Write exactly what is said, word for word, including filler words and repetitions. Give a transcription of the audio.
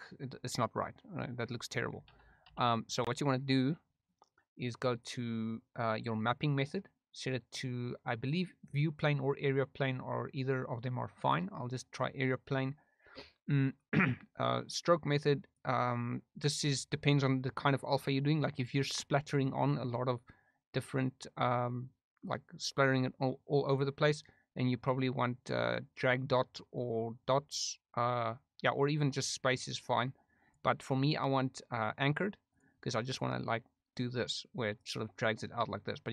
it, it's not right, right. That looks terrible. Um, so what you want to do is go to uh, your mapping method, set it to, I believe, view plane or area plane, or either of them are fine. I'll just try area plane. Mm, uh, stroke method, um, this is depends on the kind of alpha you're doing. Like if you're splattering on a lot of different, um, like splattering it all, all over the place, then you probably want uh, drag dot or dots, uh, yeah, or even just space is fine. But for me, I want uh, anchored, because I just want to like do this where it sort of drags it out like this. But